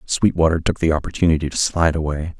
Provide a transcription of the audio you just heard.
Sweetwater took the opportunity to slide away.